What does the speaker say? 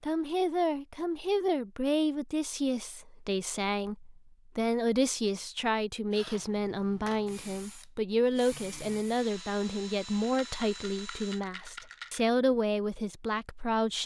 come hither, brave Odysseus," they sang. Then Odysseus tried to make his men unbind him, but Eurylochus and another bound him yet more tightly to the mast, sailed away with his black-prowed